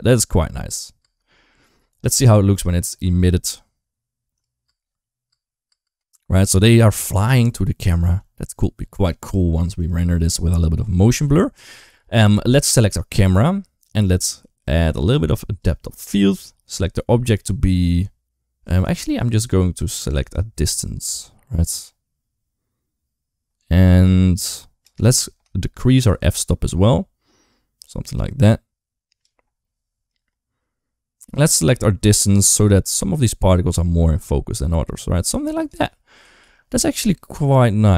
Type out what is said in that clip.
That's quite nice. Let's see how it looks when it's emitted. Right, so they are flying to the camera. That could be quite cool once we render this with a little bit of motion blur. Let's select our camera and let's add a little bit of a depth of field. Select the object to be... actually, I'm just going to select a distance. Right? And let's decrease our f-stop as well. Something like that. Let's select our distance so that some of these particles are more in focus than others. Right? Something like that. That's actually quite nice.